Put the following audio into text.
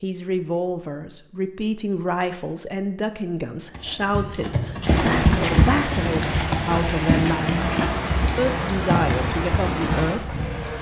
His revolvers, repeating rifles, and ducking guns shouted "Battle! Battle!" out of their mouths. First desire to get off the earth,